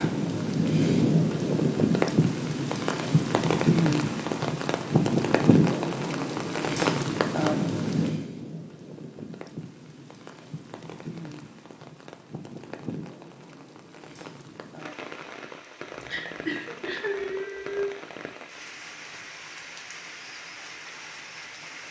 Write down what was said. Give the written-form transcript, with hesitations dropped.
(no speech)